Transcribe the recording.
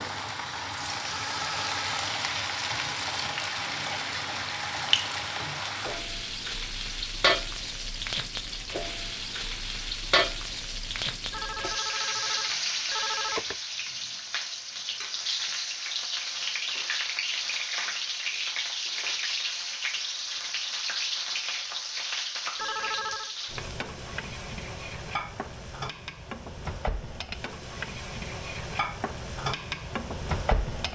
(no speech)